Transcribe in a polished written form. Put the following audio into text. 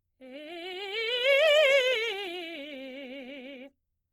(no speech)